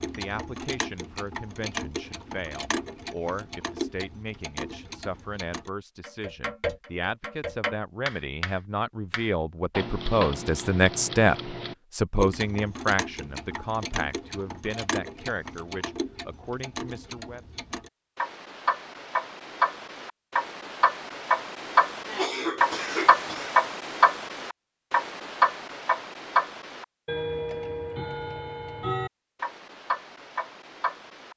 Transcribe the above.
if the application for a convention should fail, or if the state making it should suffer an adverse decision, the advocates of that remedy have not revealed what they proposed as the next step, supposing the infraction of the compact to have been of that character which, according to Mr. Webster,